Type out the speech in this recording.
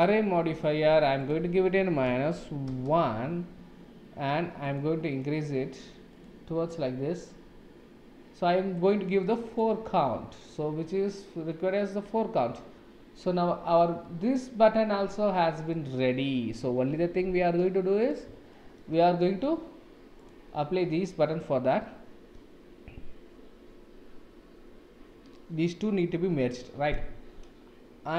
array modifier, I am going to give it a -1 and I am going to increase it towards like this. So I am going to give the 4 count, so which is required as the 4 count. So now this button also has been ready. So only the thing we are going to do is we are going to apply these button for that. These two need to be merged, right?